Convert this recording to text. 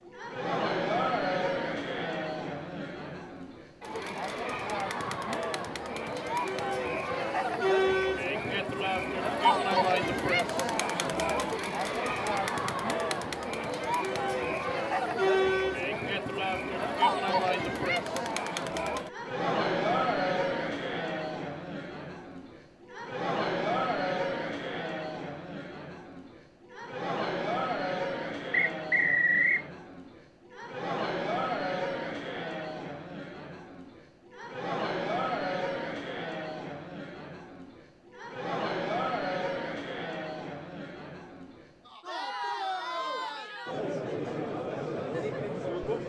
(no speech)